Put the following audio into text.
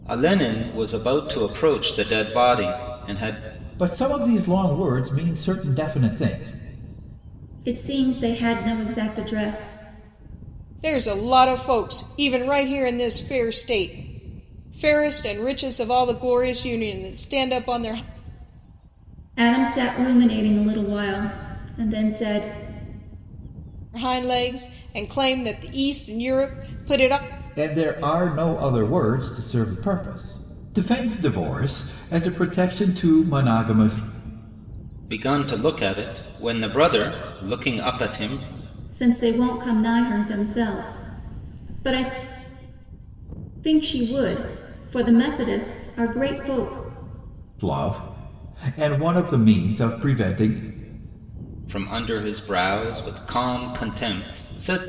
Olenin was about to approach the dead body and had... But some of these long words mean certain definite things. It seems they had no exact address. There's a lot of folks, even right here in this fair state. Fairest and richest of all the glorious union that stand up on their... Adam sat ruminating a little while, and then said... hind legs, and claimed that the East and Europe put it up... And there are no other words to serve the purpose. Defends divorce as a protection to monogamous... Begun to look at it, when the brother, looking up at him... Since they won't come nigh her themselves. But I think she would, for the Methodists are great folk. Love, and one of the means of preventing... From under his brows, with calm contempt, said